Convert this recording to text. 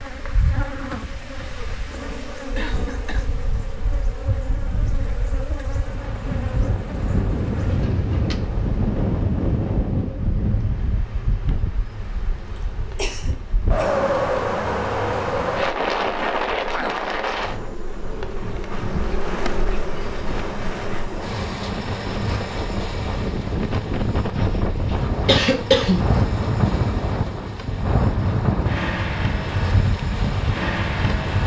(no speech)